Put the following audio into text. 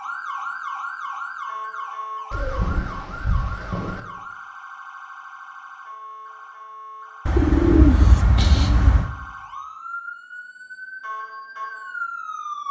(no speech)